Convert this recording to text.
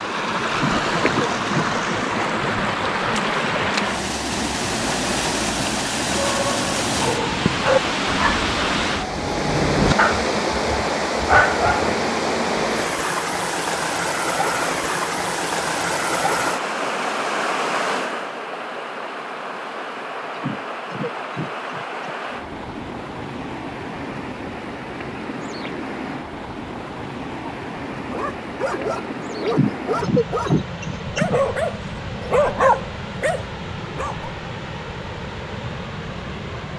(no speech)